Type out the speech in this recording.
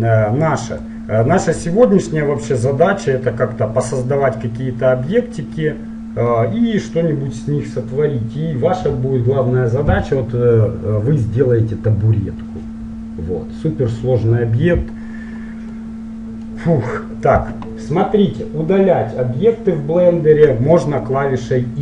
Наша сегодняшняя вообще задача — это как-то посоздавать какие-то объектики и что-нибудь с них сотворить. И ваша будет главная задача, вот вы сделаете табуретку. Вот, суперсложный объект. Так, смотрите, удалять объекты в блендере можно клавишей